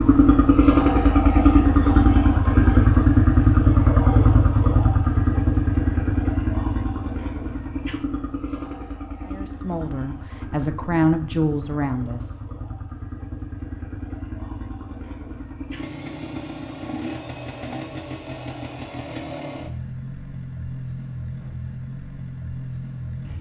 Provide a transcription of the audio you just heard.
Fires smolder as a crown of jewels around us.